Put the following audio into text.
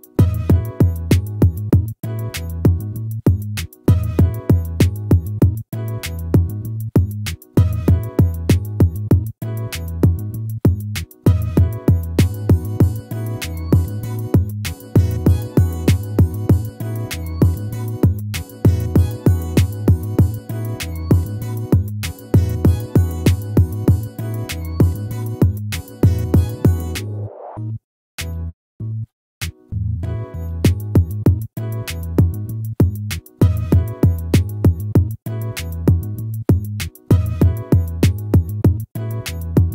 (no speech)